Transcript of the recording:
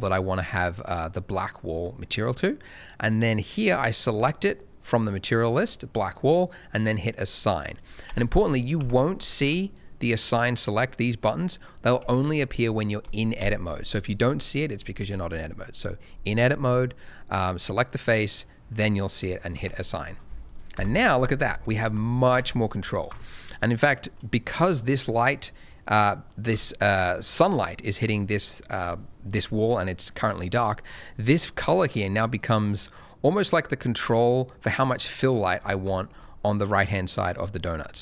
that I want to have the black wall material to. And then here I select it from the material list, black wall, and then hit assign. And importantly, you won't see the assign select, these buttons. They'll only appear when you're in edit mode. So if you don't see it, it's because you're not in edit mode. So in edit mode, select the face, then you'll see it and hit assign. And now look at that, we have much more control. And in fact, because this light, sunlight is hitting this wall and it's currently dark, this color here now becomes almost like the control for how much fill light I want on the right-hand side of the donuts.